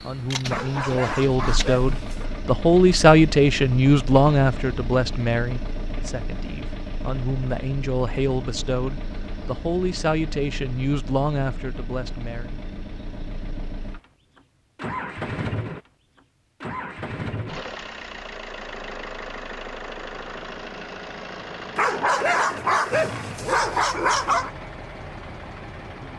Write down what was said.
on whom the angel hail bestowed, the holy salutation used long after to blessed Mary, second Eve, on whom the angel hail bestowed, the holy salutation used long after to blessed Mary.